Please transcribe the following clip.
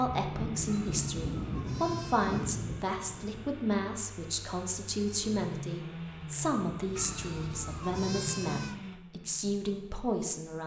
All epochs in history, one finds in the vast liquid mass which constitutes humanity some of these streams of venomous men, exuding poison around